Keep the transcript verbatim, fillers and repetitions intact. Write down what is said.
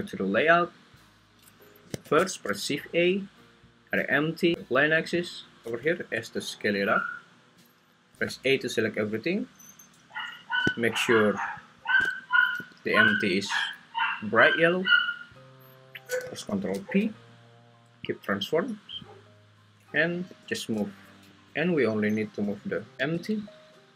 To the layout. First press Shift A, add empty line axis over here as to scale it up. Press A to select everything. Make sure the empty is bright yellow. Press Control P, keep transforms, and just move. And we only need to move the empty.